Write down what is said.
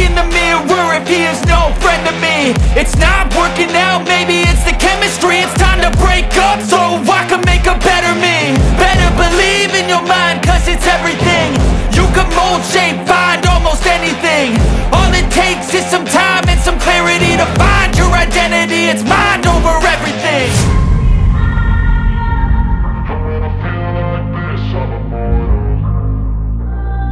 in the mirror if he is no friend to me. It's not working out, maybe it's the chemistry. It's time to break up so I can make a better me. Better believe in your mind, cause it's everything. You can mold, shape, find almost anything. All it takes is some time and some clarity to find your identity. It's mind over everything.